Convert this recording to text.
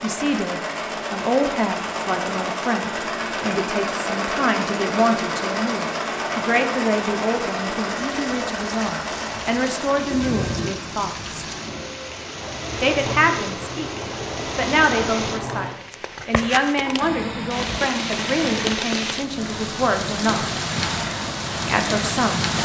preceded an old habit like an old friend, and it takes some time to get wonted to a new. Drake relayed the old ones in easy reach of his arm, and restored the new ones with thoughts. David had been speaking, but now they both were silent, and the young man wondered if his old friend had really been paying attention to his words or not. As for some,